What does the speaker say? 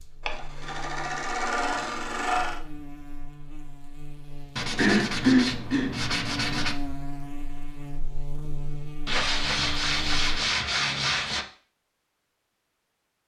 (no speech)